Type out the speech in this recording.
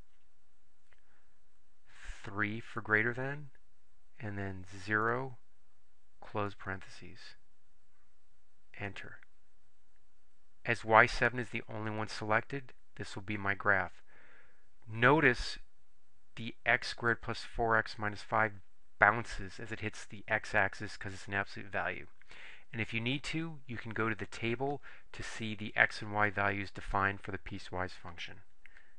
3 for greater than, and then 0, close parentheses. Enter. As Y7 is the only one selected, this will be my graph. Notice the x squared plus 4x minus 5 bounces as it hits the x-axis because it's an absolute value. And if you need to, you can go to the table to see the x and y values defined for the piecewise function.